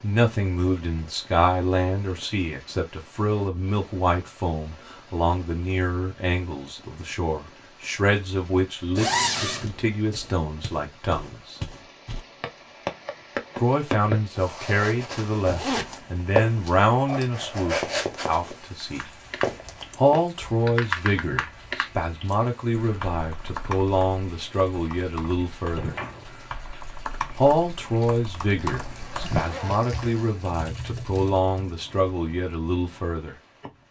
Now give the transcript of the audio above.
Nothing moved in sky, land, or sea except a frill of milk-white foam along the nearer angles of the shore, shreds of which licked the contiguous stones like tongues. Croy found himself carried to the left, and then round in a swoop out to sea. All Troy's vigor spasmodically revived to prolong the struggle yet a little further. All Troy's vigor spasmodically revived to prolong the struggle yet a little further.